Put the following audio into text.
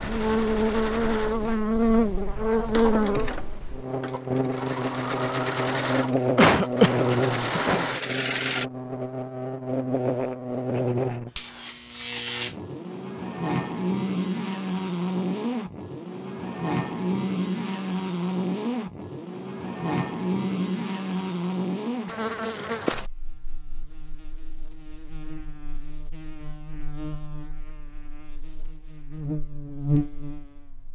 (no speech)